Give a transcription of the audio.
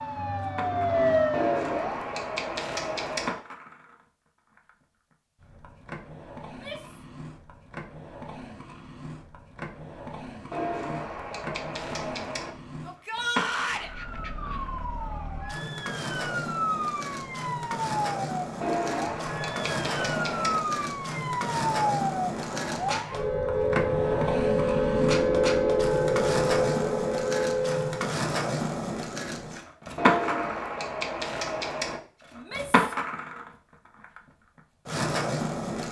(no speech)